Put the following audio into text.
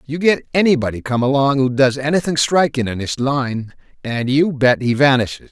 You get anybody come along who does anything striking in this line, and you bet he vanishes.